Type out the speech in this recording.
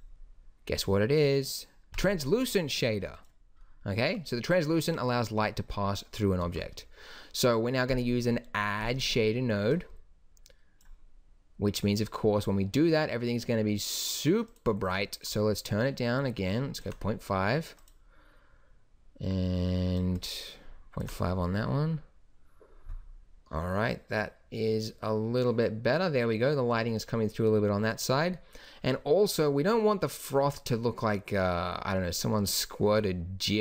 Guess what it is? Translucent shader. Okay, so the translucent allows light to pass through an object. So we're now going to use an add shader node, which means, of course, when we do that, everything's going to be super bright. So let's turn it down again. Let's go 0.5 and 0.5 on that one. All right, that is a little bit better. There we go. The lighting is coming through a little bit on that side. And also, we don't want the froth to look like, I don't know, someone squirted jizz